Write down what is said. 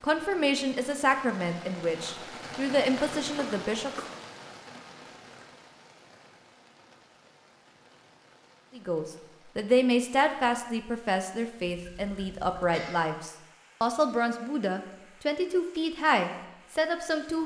Confirmation is a sacrament in which, through the imposition of the bishop's Ghost, that they may steadfastly profess their faith and lead upright lives. Fossil bronze Buddha, 22 feet high, set up some 2